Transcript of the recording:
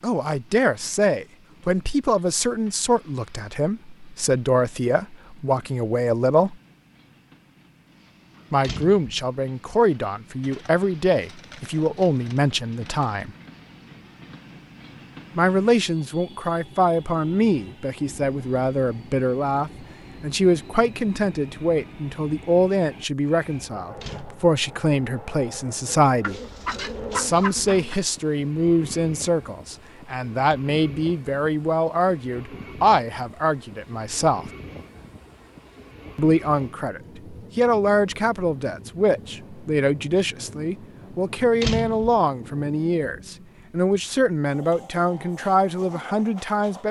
"Oh, I dare say, when people of a certain sort looked at him," said Dorothea, walking away a little. "My groom shall bring Corydon for you every day, if you will only mention the time." "My relations won't cry fie upon me," Becky said with rather a bitter laugh, and she was quite contented to wait until the old aunt should be reconciled before she claimed her place in society. Some say history moves in circles, and that may be very well argued. I have argued it myself. On credit. He had a large capital of debts which, laid out judiciously, will carry a man along for many years, and in which certain men about town contrive to live 100 times better